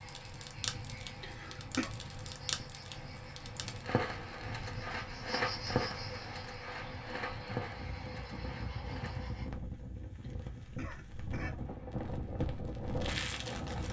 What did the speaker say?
(no speech)